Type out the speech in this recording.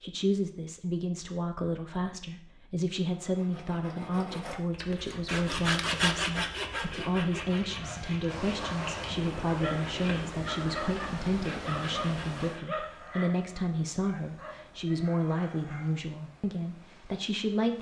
She chooses this and begins to walk a little faster, as if she had suddenly thought of an object towards which it was worthwhile to hasten. But to all his anxious, tender questions, she replied with an assurance that she was quite contented and wished nothing different. And the next time he saw her, she was more lively than usual. Again, that she should light